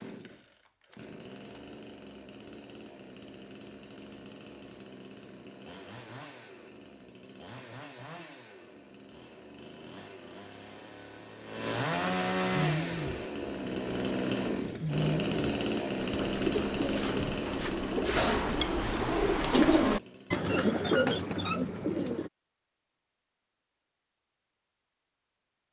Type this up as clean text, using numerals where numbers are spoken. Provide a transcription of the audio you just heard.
(no speech)